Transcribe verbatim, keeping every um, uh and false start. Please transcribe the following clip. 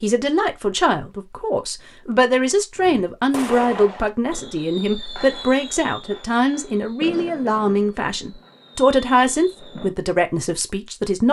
He's a delightful child, of course, but there is a strain of unbridled pugnacity in him that breaks out at times in a really alarming fashion," retorted Hyacinth, with the directness of speech that is not